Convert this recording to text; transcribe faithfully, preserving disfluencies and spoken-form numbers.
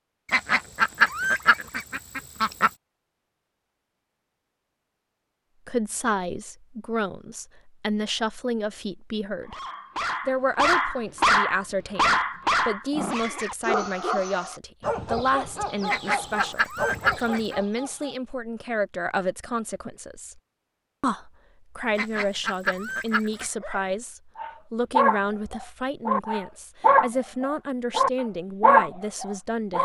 Could sighs, groans, and the shuffling of feet be heard. There were other points to be ascertained, but these most excited my curiosity, the last and especial, from the immensely important character of its consequences. "Ah!" cried Vereshchagin in meek surprise, looking round with a frightened glance, as if not understanding why this was done to him.